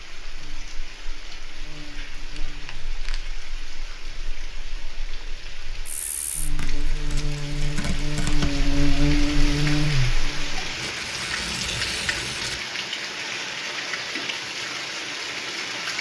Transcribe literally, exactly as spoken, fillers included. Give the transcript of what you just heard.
(no speech)